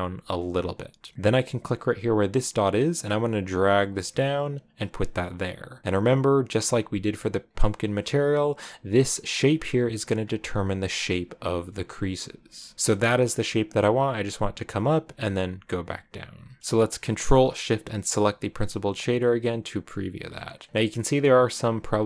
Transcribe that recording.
a little bit. Then I can click right here where this dot is, and I want to drag this down and put that there. And remember, just like we did for the pumpkin material, this shape here is going to determine the shape of the creases. So that is the shape that I want. I just want it to come up and then go back down. So let's Control Shift and select the principled shader again to preview that. Now you can see there are some